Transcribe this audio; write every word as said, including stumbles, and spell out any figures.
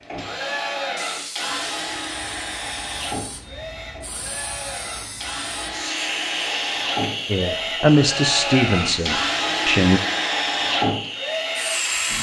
Here, a Mister Stevenson.